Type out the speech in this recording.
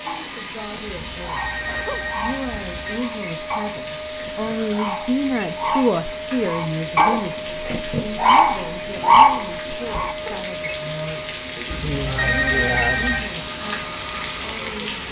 Only we do not too austere in these villages.